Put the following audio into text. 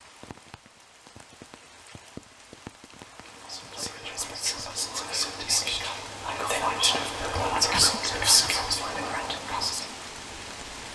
(no speech)